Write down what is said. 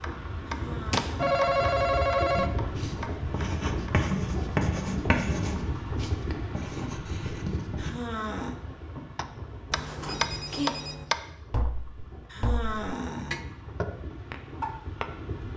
Okay.